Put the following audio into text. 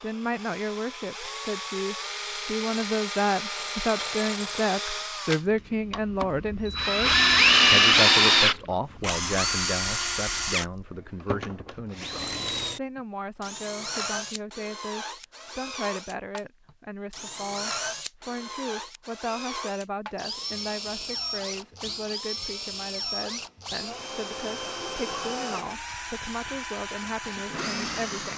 "Jinn might not, your worship," said she, "be one of those that, without stirring a step, serve their king and lord in his court." Hedwig got the request off while Jack and Dash strapped down for the conversion to Königsberg. "Say no more, Sancho," said Don Quixote at this. "Don't try to better it, and risk a fall. For in truth, what thou hast said about death in thy rustic phrase is what a good preacher might have said." "Then," said the cook, "take spoon and all. The Camacho's wealth and happiness changes everything.